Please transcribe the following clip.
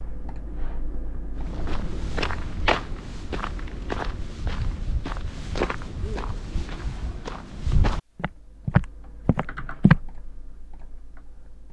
(no speech)